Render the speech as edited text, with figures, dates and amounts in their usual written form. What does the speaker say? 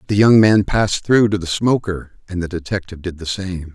The young man passed through to the smoker, and the detective did the same.